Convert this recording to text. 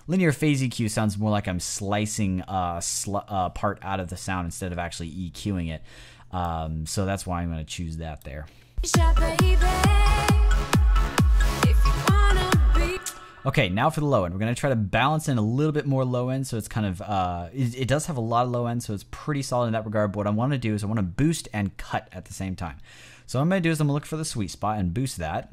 Linear phase EQ sounds more like I'm slicing part out of the sound instead of actually EQing it. So that's why I'm going to choose that there. Okay, now for the low end. We're going to try to balance in a little bit more low end, so it's kind of, it does have a lot of low end, so it's pretty solid in that regard. But what I want to do is I want to boost and cut at the same time. So what I'm going to do is I'm going to look for the sweet spot and boost that.